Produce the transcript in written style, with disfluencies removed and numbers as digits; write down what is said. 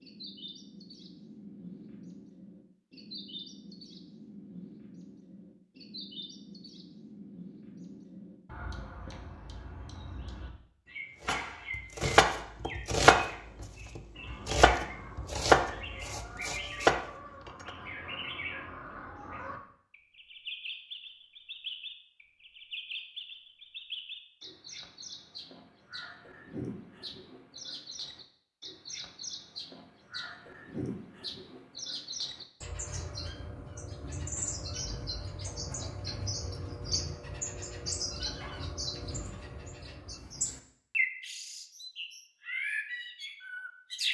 (no speech)